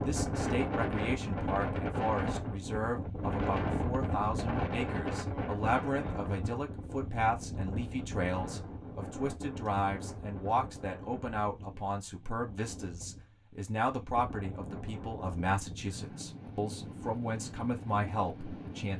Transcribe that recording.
This state recreation park and forest reserve of about 4,000 acres, a labyrinth of idyllic footpaths and leafy trails, of twisted drives and walks that open out upon superb vistas, is now the property of the people of Massachusetts. From whence cometh my help, chants